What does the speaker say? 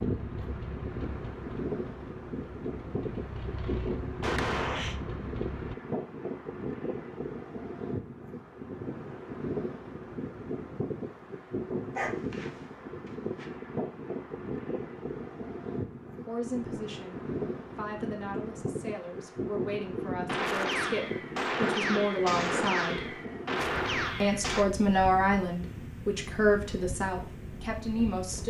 Oars in position, 5 of the Nautilus' sailors were waiting for us aboard the ship, which was moored alongside. Advanced towards Manoa Island, which curved to the south. Captain Nemo stood